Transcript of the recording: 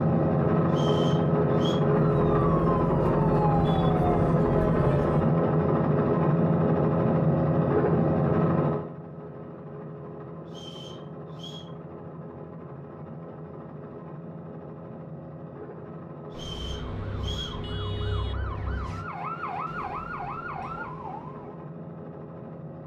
(no speech)